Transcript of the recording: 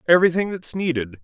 everything that's needed